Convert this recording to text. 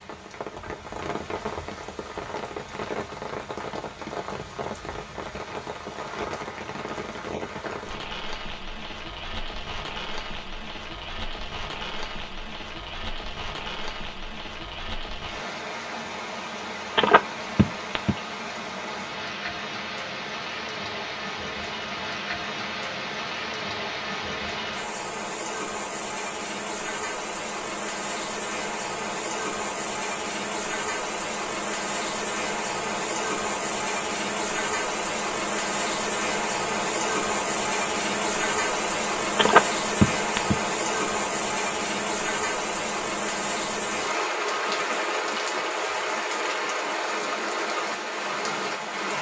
(no speech)